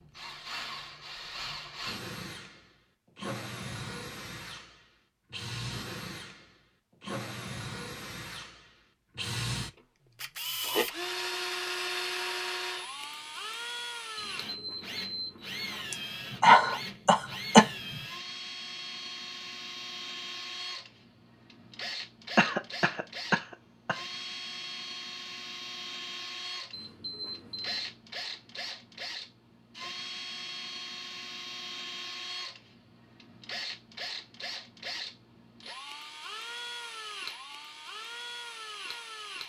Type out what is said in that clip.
(no speech)